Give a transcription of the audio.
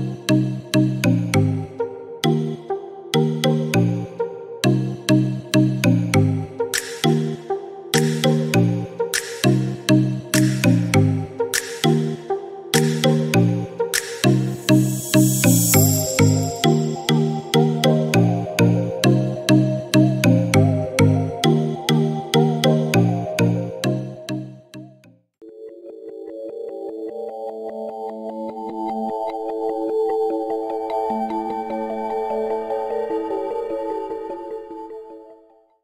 (no speech)